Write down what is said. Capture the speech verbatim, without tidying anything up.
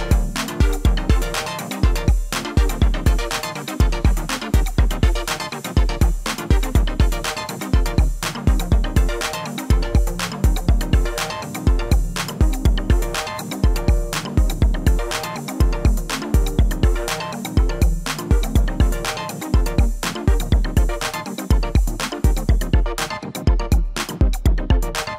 (no speech)